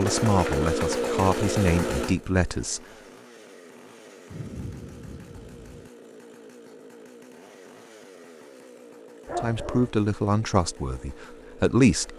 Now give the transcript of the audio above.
This marble, let us carve his name in deep letters. Times proved a little untrustworthy. At least,